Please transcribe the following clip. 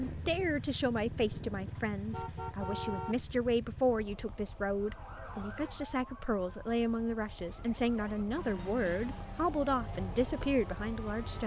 dare to show my face to my friends. I wish you had missed your way before you took this road." And he fetched a sack of pearls that lay among the rushes, and saying not another word, hobbled off and disappeared behind a large stone.